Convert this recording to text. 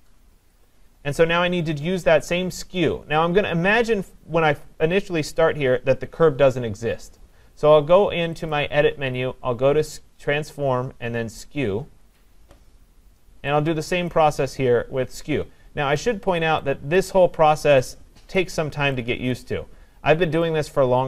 And so now I need to use that same skew. Now I'm going to imagine when I initially start here that the curve doesn't exist. So I'll go into my edit menu, I'll go to transform and then skew. And I'll do the same process here with skew. Now I should point out that this whole process takes some time to get used to. I've been doing this for a long